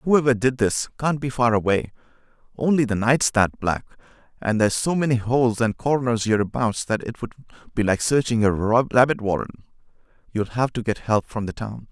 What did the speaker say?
Whoever did this can't be far away. Only the night's that black, and there's so many holes and corners hereabouts that it would be like searching a rabbit warren. You'll have to get help from the town.